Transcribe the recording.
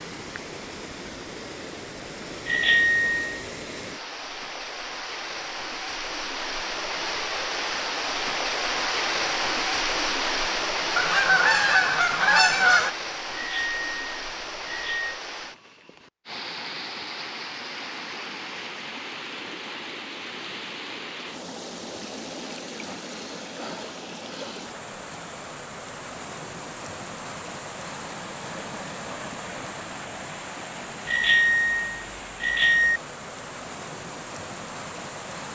(no speech)